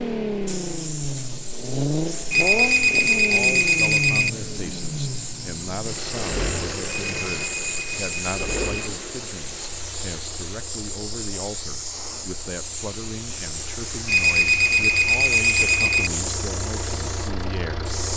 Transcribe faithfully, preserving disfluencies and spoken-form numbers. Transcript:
All fell upon their faces, and not a sound would have been heard, had not a flight of pigeons passed directly over the altar, with that fluttering and chirping noise which always accompanies their motion through the air.